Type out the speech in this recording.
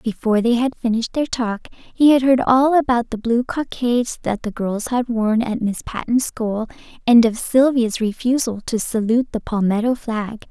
Before they had finished their talk, he had heard all about the blue cockades that the girls had worn at Miss Patten's school and of Sylvia's refusal to salute the palmetto flag.